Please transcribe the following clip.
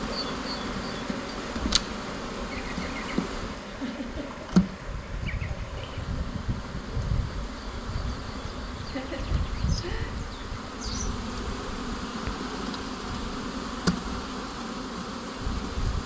(no speech)